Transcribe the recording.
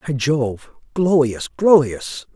Jove, glorious, glorious!